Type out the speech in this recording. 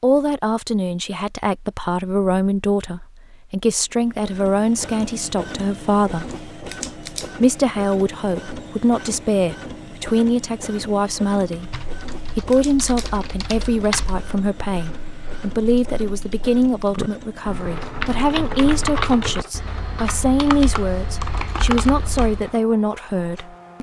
All that afternoon she had to act the part of a Roman daughter and give strength out of her own scanty stock to her father. Mr. Hale would hope, would not despair, between the attacks of his wife's malady. He buoyed himself up in every respite from her pain, and believed that it was the beginning of ultimate recovery. But having eased her conscience by saying these words, she was not sorry that they were not heard.